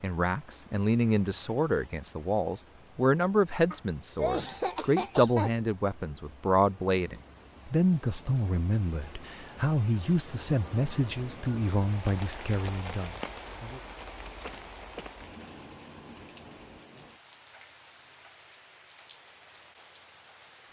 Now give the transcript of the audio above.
In racks and leaning in disorder against the walls were a number of headsmen's swords, great double-handed weapons with broad blading. Then Gaston remembered how he used to send messages to Yvonne by this carrying gun.